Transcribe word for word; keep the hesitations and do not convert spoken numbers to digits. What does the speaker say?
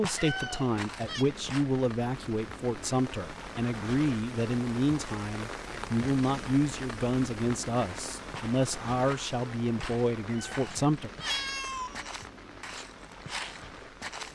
will state the time at which you will evacuate Fort Sumter and agree that in the meantime you will not use your guns against us unless ours shall be employed against Fort Sumter.